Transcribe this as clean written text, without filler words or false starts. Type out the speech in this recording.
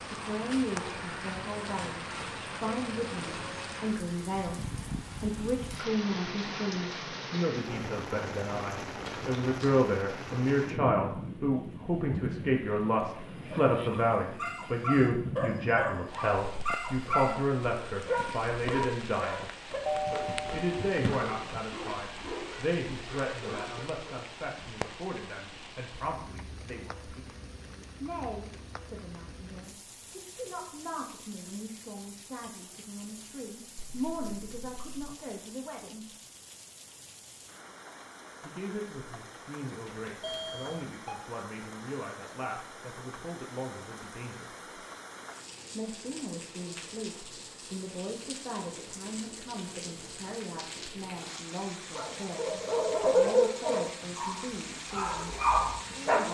所以我后代方不同，很不应该哦，很不会出门去睡。You know the details better than I. There was a girl there, a mere child, who, hoping to escape your lust, fled up the valley. But you jackal of hell, you caught her and left her, violated and dying. It is they who are not satisfied. They who threaten that unless satisfaction is afforded them, and promptly they will speak. Nay, said the nightingale, did you not laugh at me when you saw me sadly sitting on the tree, mourning because I could not go to the wedding? He gave it with an extreme ill grace, and only because blood made him realize at last that to withhold it longer would be dangerous. Messina was soon asleep, and the boys decided the time had come for them to carry out the plan long for a fair. They were planned and convened